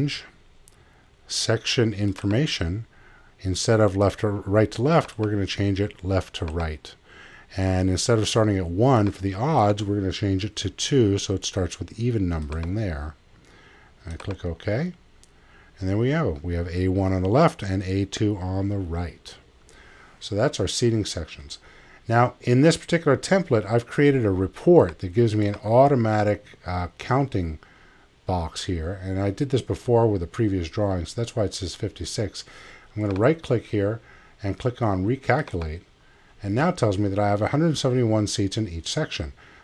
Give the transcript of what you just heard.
section information. Instead of right to left, we're going to change it left to right. And instead of starting at 1 for the odds, we're going to change it to 2, so it starts with even numbering there. And I click OK. And there we go. We have A1 on the left and A2 on the right. So that's our seating sections. Now, in this particular template, I've created a report that gives me an automatic counting box here. And I did this before with a previous drawing, so that's why it says 56. I'm going to right-click here and click on Recalculate. And now it tells me that I have 171 seats in each section.